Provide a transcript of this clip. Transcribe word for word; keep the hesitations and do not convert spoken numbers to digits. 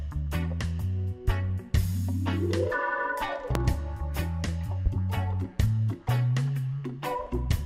(no speech)